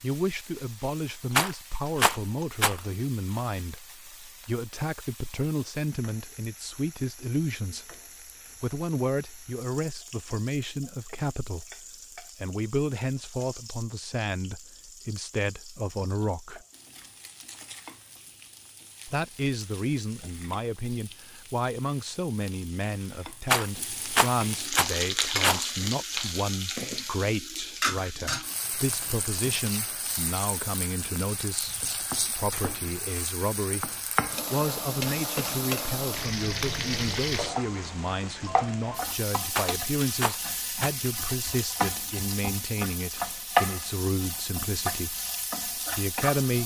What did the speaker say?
You wish to abolish the most powerful motor of the human mind. You attack the paternal sentiment in its sweetest illusions. With one word, you arrest the formation of capital, and we build henceforth upon the sand instead of on a rock. That is the reason, in my opinion, why among so many men of talent, France today counts not one great writer. This proposition, now coming into notice, property is robbery, was of a nature to repel from your book even those serious minds who do not judge by appearances, had you persisted in maintaining it in its rude simplicity. The Academy